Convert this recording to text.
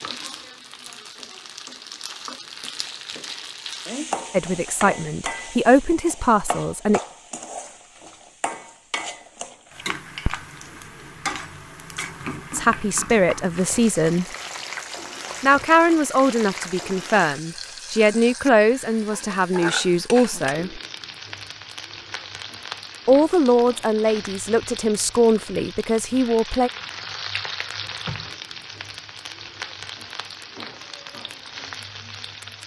With excitement, he opened his parcels and... happy spirit of the season. Now Karen was old enough to be confirmed. She had new clothes and was to have new shoes also. All the lords and ladies looked at him scornfully because he wore